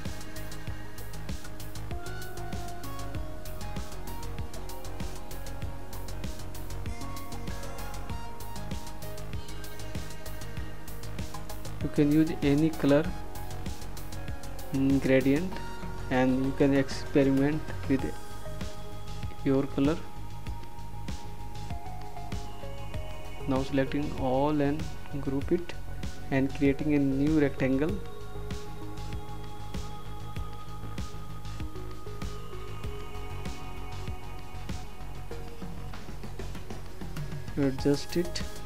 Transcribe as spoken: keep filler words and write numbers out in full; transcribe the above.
You can use any color gradient and you can experiment with your color. Now selecting all and group it and creating a new rectangle. Adjust it